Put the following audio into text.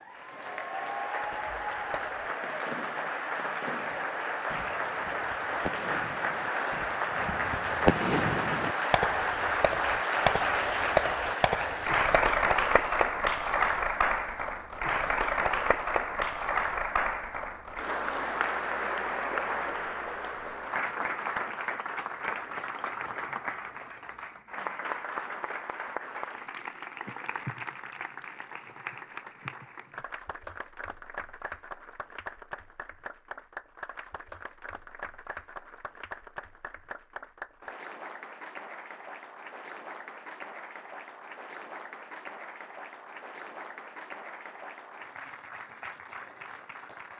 (no speech)